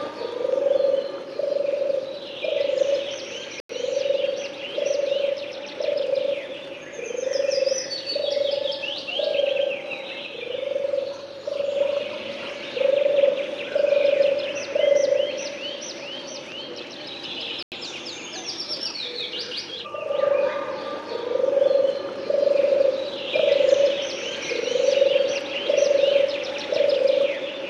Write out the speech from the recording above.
(no speech)